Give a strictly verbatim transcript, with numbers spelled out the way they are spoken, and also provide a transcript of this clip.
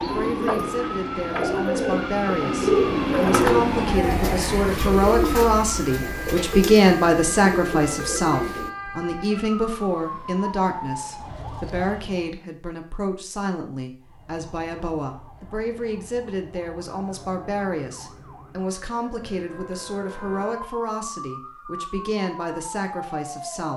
bravely exhibited there was almost barbarious, and was complicated with a sort of heroic ferocity which began by the sacrifice of self. On the evening before, in the darkness, the barricade had been approached silently, as by a boa. The bravery exhibited there was almost barbarious, and was complicated with a sort of heroic ferocity which began by the sacrifice of self.